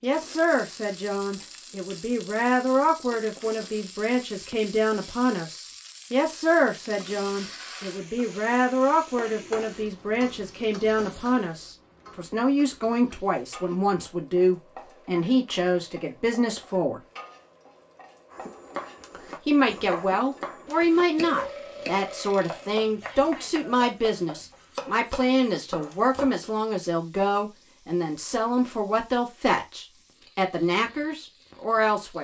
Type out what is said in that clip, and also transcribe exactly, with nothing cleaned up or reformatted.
"Yes, sir," said John. "It would be rather awkward if one of these branches came down upon us." "Yes, sir," said John. "It would be rather awkward if one of these branches came down upon us." 'Twas no use going twice when once would do, and he chose to get business forward. He might get well, or he might not. That sort of thing don't suit my business. My plan is to work 'em as long as they'll go, and then sell 'em for what they'll fetch, at the knacker's or elsewhere.